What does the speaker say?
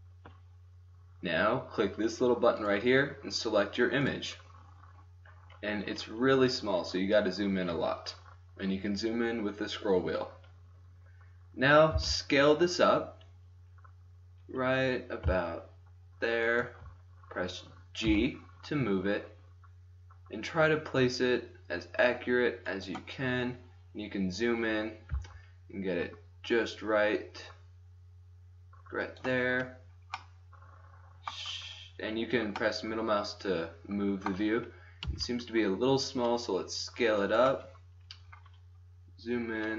Now click this little button right here and select your image. And it's really small, so you got to zoom in a lot. And you can zoom in with the scroll wheel. Now scale this up right about there. Press G to move it and try to place it as accurate as you can. You can zoom in and get it just right there. And you can press middle mouse to move the view. It seems to be a little small, so let's scale it up. Zoom in.